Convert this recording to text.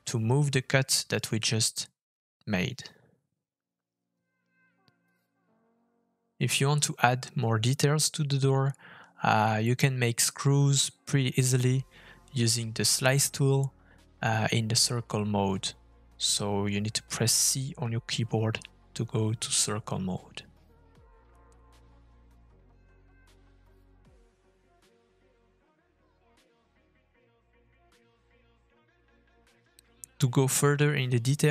to move the cut that we just made. If you want to add more details to the door, you can make screws pretty easily using the slice tool in the circle mode. So you need to press C on your keyboard to go to circle mode. To go further in the detail,